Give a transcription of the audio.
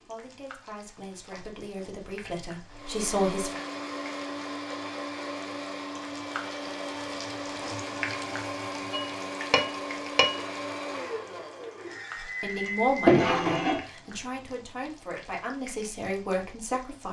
Follingate eyes glazed rapidly over the brief letter. She saw his... spending more money than ever and trying to atone for it by unnecessary work and sacrifice.